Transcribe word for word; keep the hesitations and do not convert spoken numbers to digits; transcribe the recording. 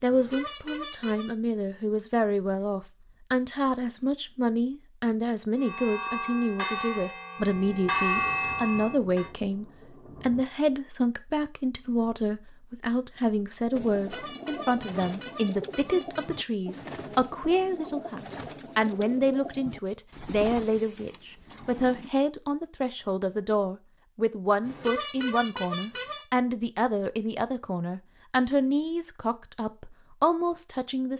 There was once upon a time a miller who was very well off, and had as much money and as many goods as he knew what to do with. But immediately another wave came, and the head sunk back into the water without having said a word. In front of them, in the thickest of the trees, a queer little hut, and when they looked into it, there lay the witch, with her head on the threshold of the door, with one foot in one corner, and the other in the other corner, and her knees cocked up, almost touching the